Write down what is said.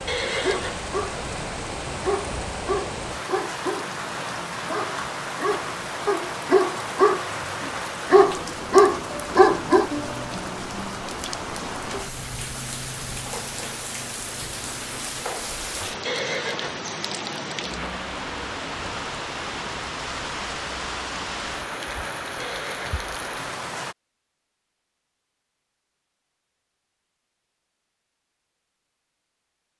(no speech)